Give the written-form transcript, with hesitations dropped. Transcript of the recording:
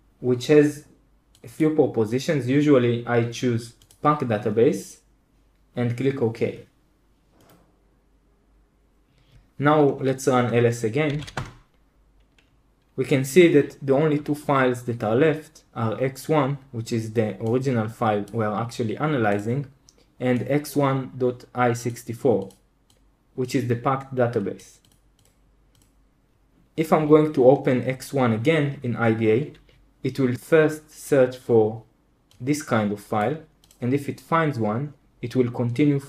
which has a few propositions. Usually I choose Punk database and click OK. Now let's run ls again. We can see that the only two files that are left are x1, which is the original file we are actually analyzing, and x1.i64, which is the packed database. If I'm going to open x1 again in IDA, it will first search for this kind of file, and if it finds one, it will continue